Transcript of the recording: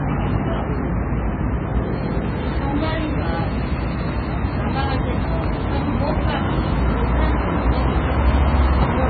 (no speech)